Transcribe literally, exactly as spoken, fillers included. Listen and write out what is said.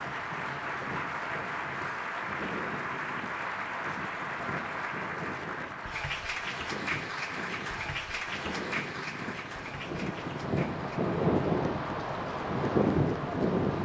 (no speech)